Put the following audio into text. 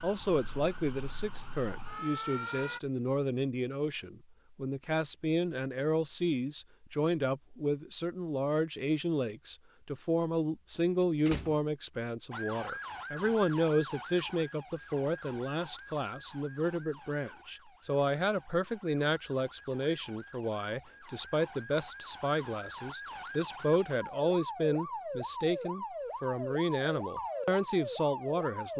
Also, it's likely that a sixth current used to exist in the northern Indian Ocean when the Caspian and Aral Seas joined up with certain large Asian lakes to form a single uniform expanse of water. Everyone knows that fish make up the fourth and last class in the vertebrate branch, so I had a perfectly natural explanation for why, despite the best spyglasses, this boat had always been mistaken for a marine animal. The transparency of salt water has